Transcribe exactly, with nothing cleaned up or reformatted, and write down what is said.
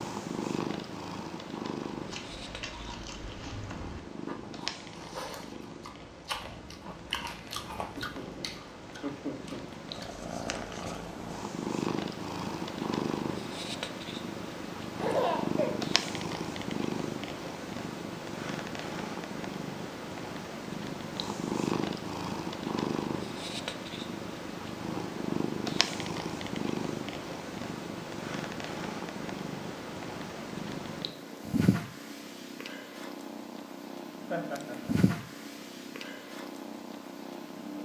Ha ha ha.